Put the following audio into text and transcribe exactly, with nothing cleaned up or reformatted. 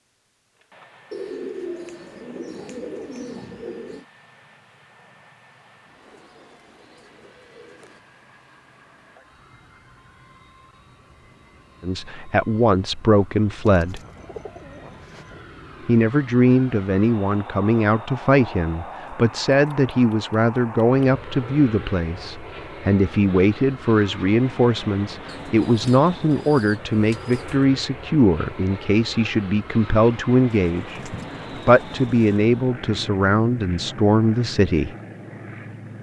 At once broke and fled. He never dreamed of anyone coming out to fight him, but said that he was rather going up to view the place, and if he waited for his reinforcements, it was not in order to make victory secure in case he should be compelled to engage, but to be enabled to surround and storm the city.